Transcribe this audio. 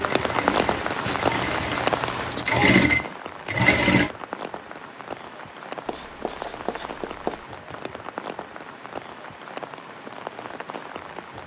(no speech)